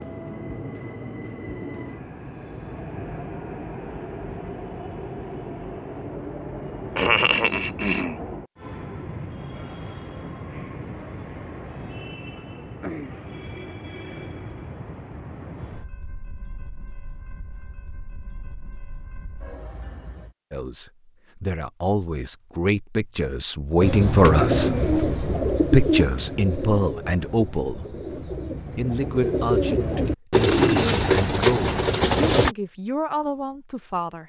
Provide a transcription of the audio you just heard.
There are always great pictures waiting for us. Pictures in pearl and opal, in liquid argent, and gold. Give your other one to Father.